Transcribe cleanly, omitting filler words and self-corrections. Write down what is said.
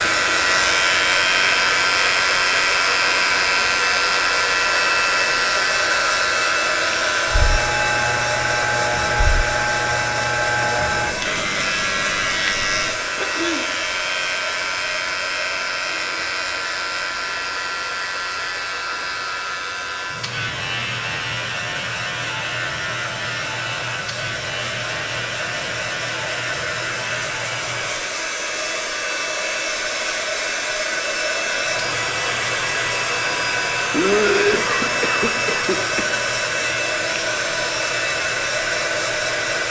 (no speech)